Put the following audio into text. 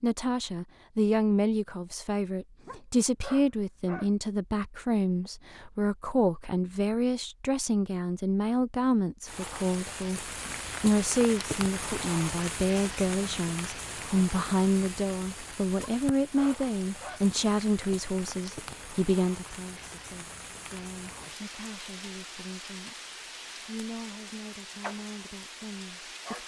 Natasha, the young Melyukov's favourite, disappeared with them into the back rooms, where a cork and various dressing gowns and male garments were called for, and received from the footman by bare girlish arms, and behind the door, or whatever it may be, and shouting to his horses, he began to pass the saying, Natasha, who was sitting drunk, you know has made up her mind about things. It's